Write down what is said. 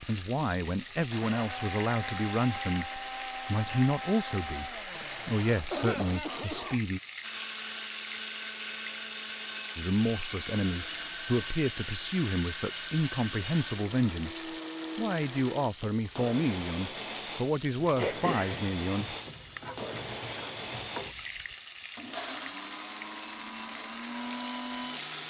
And why, when everyone else was allowed to be ransomed, might he not also be? Oh yes, certainly, a speedy, remorseless enemies who appeared to pursue him with such incomprehensible vengeance. "Why do you offer me 4 million for what is worth 5 million?